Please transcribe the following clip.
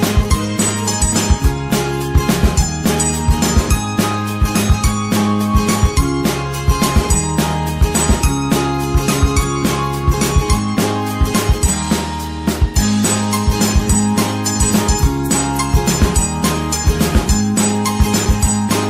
(no speech)